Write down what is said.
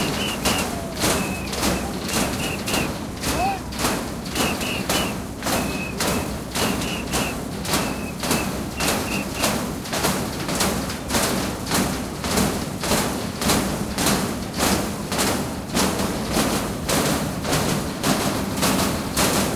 (no speech)